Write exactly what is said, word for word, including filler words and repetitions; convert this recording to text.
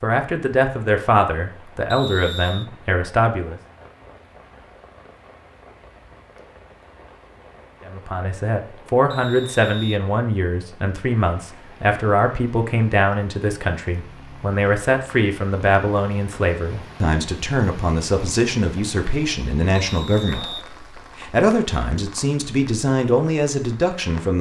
For after the death of their father, the elder of them, Aristobulus, came upon his head. Four hundred seventy and one years and three months after our people came down into this country, when they were set free from the Babylonian slavery. Times to turn upon the supposition of usurpation in the national government. At other times it seems to be designed only as a deduction from